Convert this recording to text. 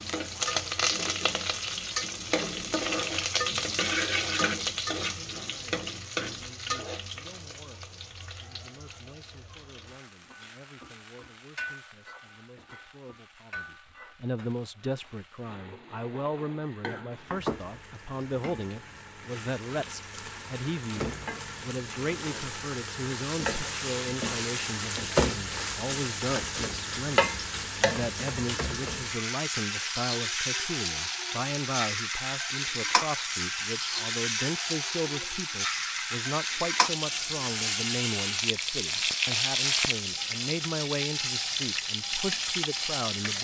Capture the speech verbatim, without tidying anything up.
And of the most desperate crime, I well remember that my first thought, upon beholding it, was that Retz, had he viewed it, would have greatly preferred it to his own pictorial incarnations of the Queen, always dark yet splendid, as that ebony to which has been likened the style of Tertullian. By and by he passed into a cross street, which, although densely filled with people, was not quite so much thronged as the main one he had quitted. I had hat and cane, and made my way into the street, and pushed through the crowd in the